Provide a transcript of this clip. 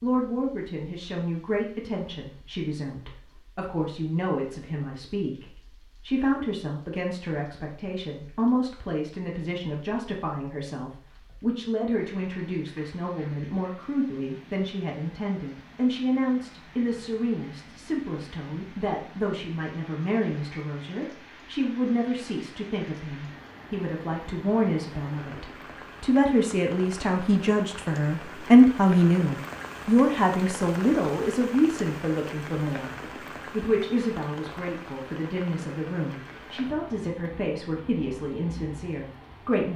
"Lord Warburton has shown you great attention," she resumed. "Of course you know it's of him I speak." She found herself, against her expectation, almost placed in the position of justifying herself, which led her to introduce this nobleman more crudely than she had intended, and she announced, in the serenest, simplest tone, that, though she might never marry Mr. Rozier, she would never cease to think of him. He would have liked to warn Isabel of it, to let her see at least how he judged for her, and how he knew. "Your having so little is a reason for looking for more," with which Isabel was grateful for the dimness of the room. She felt as if her face were hideously insincere. "Great